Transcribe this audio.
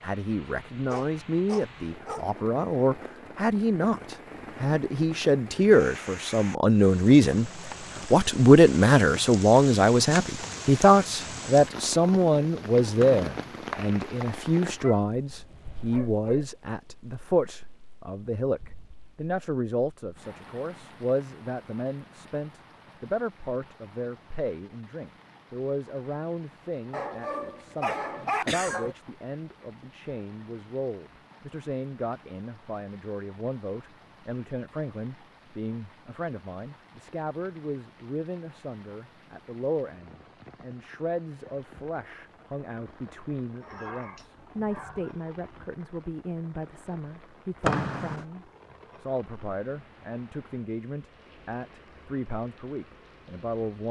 Had he recognized me at the opera, or had he not? Had he shed tears for some unknown reason? What would it matter so long as I was happy? He thought that someone was there, and in a few strides he was at the foot of the hillock. The natural result of such a course was that the men spent the better part of their pay in drink. There was a round thing at the summit, about which the end of the chain was rolled. Mr. Zane got in by a majority of 1 vote, and Lieutenant Franklin, being a friend of mine, the scabbard was riven asunder at the lower end, and shreds of flesh hung out between the rents. Nice state my rep curtains will be in by the summer, he thought, frowning. Saw the proprietor, and took the engagement at £3 per week, and a bottle of wine.